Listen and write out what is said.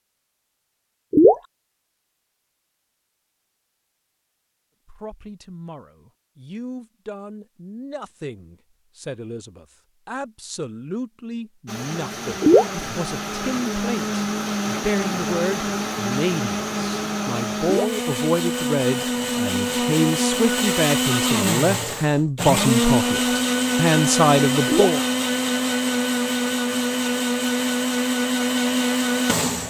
Properly tomorrow. You've done nothing, said Elizabeth. Absolutely nothing. It was a tin plate bearing the word ladies. My ball avoided the red and came swiftly back into the left-hand bottom pocket, hand side of the ball.